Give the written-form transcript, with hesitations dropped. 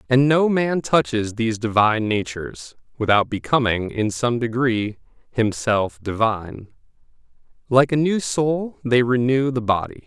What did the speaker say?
And no man touches these divine natures without becoming, in some degree, himself divine. Like a new soul, they renew the body.